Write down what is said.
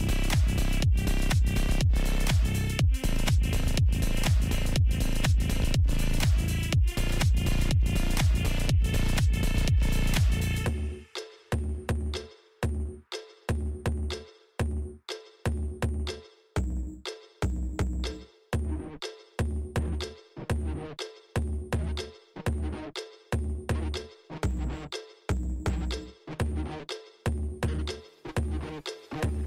(no speech)